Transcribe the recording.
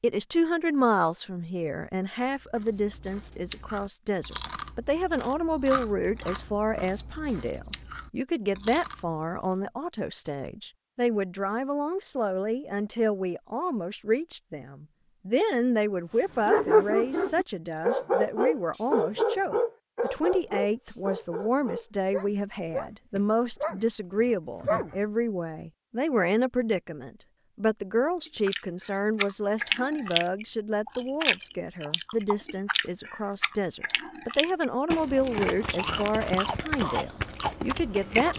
It is 200 miles from here, and half of the distance is across desert. But they have an automobile route as far as Pinedale. You could get that far on the auto stage. They would drive along slowly until we almost reached them. Then they would whip up and raise such a dust that we were almost choked. The 28th was the warmest day we have had, the most disagreeable in every way. They were in a predicament. But the girl's chief concern was lest Honeybug should let the wolves get her. The distance is across desert. But they have an automobile route as far as Pinedale. You could get that